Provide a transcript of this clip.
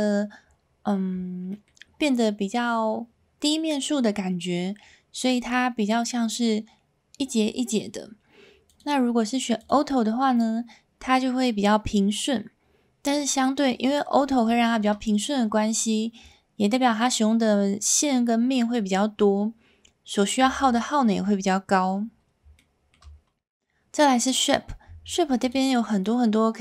变得比较低面数的感觉，所以它比较像是一节一节的。那如果是选 Auto 的话呢，它就会比较平顺，但是相对因为 Auto 会让它比较平顺的关系，也代表它使用的线跟面会比较多，所需要耗的耗能也会比较高。再来是 Shape 这边有很多